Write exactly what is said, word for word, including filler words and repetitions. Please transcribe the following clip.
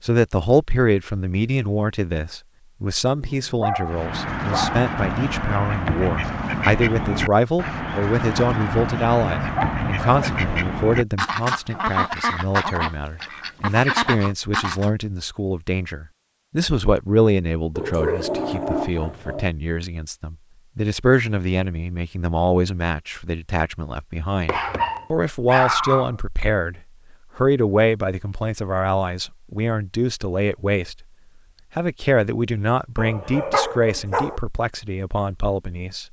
so that the whole period from the Median War to this, with some peaceful intervals, was spent by each power in war, either with its rival or with its own revolted allies, and consequently afforded them constant practice in military matters, and that experience which is learnt in the school of danger. This was what really enabled the Trojans to keep the field for ten years against them, the dispersion of the enemy making them always a match for the detachment left behind. For if, while still unprepared, hurried away by the complaints of our allies, we are induced to lay it waste, have a care that we do not bring deep disgrace and deep perplexity upon Peloponnese,